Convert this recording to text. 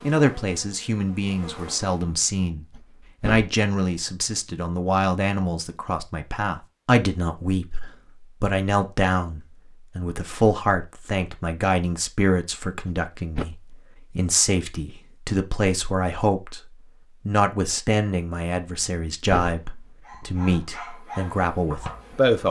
In other places, human beings were seldom seen, and I generally subsisted on the wild animals that crossed my path. I did not weep, but I knelt down, and with a full heart thanked my guiding spirits for conducting me in safety to the place where I hoped, notwithstanding my adversary's jibe, to meet and grapple with. Both